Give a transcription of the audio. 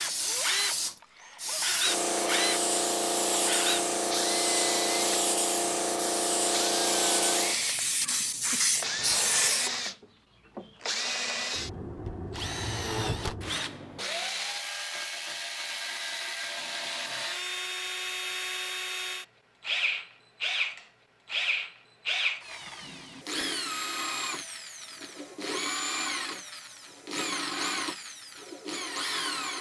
(no speech)